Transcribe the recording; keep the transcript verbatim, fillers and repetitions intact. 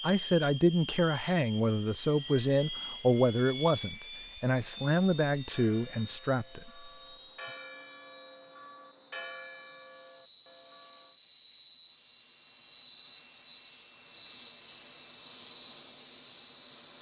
I said I didn't care a hang whether the soap was in or whether it wasn't, and I slammed the bag to and strapped it.